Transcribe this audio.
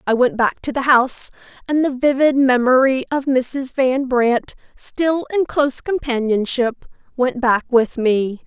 I went back to the house, and the vivid memory of Mrs. Van Brandt, still in close companionship, went back with me.